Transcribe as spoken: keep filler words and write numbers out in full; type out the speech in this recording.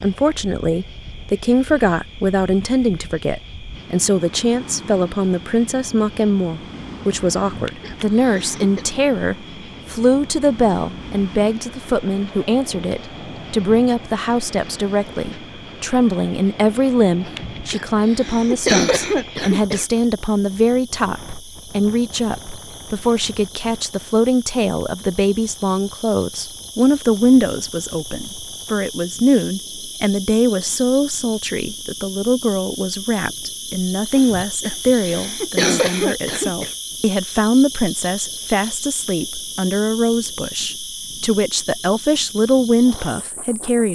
Unfortunately, the king forgot without intending to forget, and so the chance fell upon the Princess Makemmo, which was awkward. The nurse, in terror, flew to the bell and begged the footman who answered it to bring up the house steps directly. Trembling in every limb, she climbed upon the steps and had to stand upon the very top and reach up before she could catch the floating tail of the baby's long clothes. One of the windows was open, for it was noon, and the day was so sultry that the little girl was wrapped in nothing less ethereal than slumber itself. He had found the princess fast asleep under a rose bush, to which the elfish little wind puff had carried